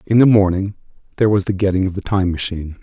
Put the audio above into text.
In the morning, there was the getting of the time machine.